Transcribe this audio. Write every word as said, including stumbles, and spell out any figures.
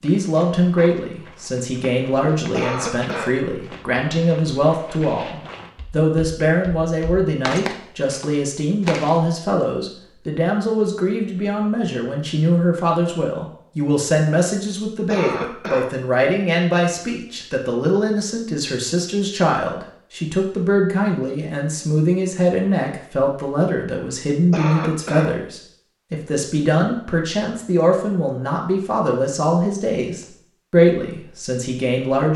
These loved him greatly, since he gained largely and spent freely, granting of his wealth to all. Though this baron was a worthy knight, justly esteemed of all his fellows, the damsel was grieved beyond measure when she knew her father's will. You will send messages with the babe, both in writing and by speech, that the little innocent is her sister's child. She took the bird kindly, and smoothing his head and neck, felt the letter that was hidden beneath its feathers. If this be done, perchance the orphan will not be fatherless all his days. Greatly, since he gained large